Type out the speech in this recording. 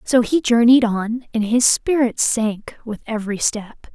So he journeyed on, and his spirits sank with every step.